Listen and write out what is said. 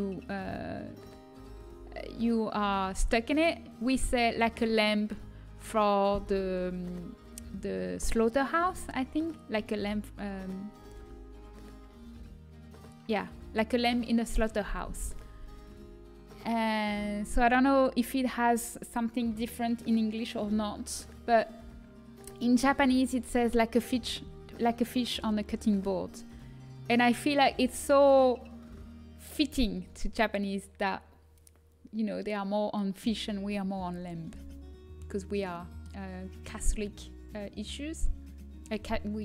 you are stuck in it with like a lamp for the slaughterhouse, I think, like a lamp. Yeah, like a lamp in a slaughterhouse. And so I don't know if it has something different in English or not, but in Japanese it says like a fish on a cutting board. And I feel like it's so fitting to Japanese that, you know, they are more on fish and we are more on lamb, because we are Catholic issues.